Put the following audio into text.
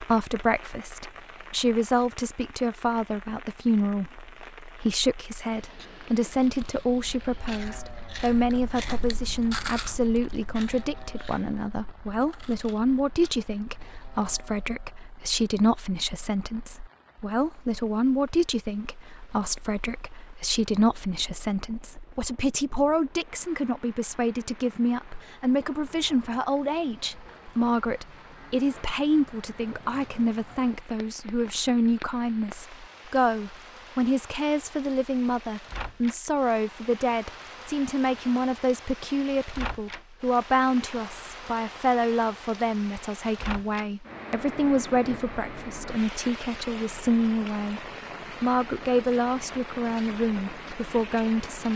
After breakfast, she resolved to speak to her father about the funeral. He shook his head, and assented to all she proposed, though many of her propositions absolutely contradicted one another. "Well, little one, what did you think?" asked Frederick, as she did not finish her sentence. "Well, little one, what did you think?" asked Frederick, as she did not finish her sentence. "What a pity poor old Dixon could not be persuaded to give me up and make a provision for her old age. Margaret, it is painful to think I can never thank those who have shown you kindness. Go, when his cares for the living mother and sorrow for the dead seem to make him one of those peculiar people who are bound to us by a fellow love for them that are taken away." Everything was ready for breakfast, and the tea kettle was singing away. Margaret gave a last look around the room before going to some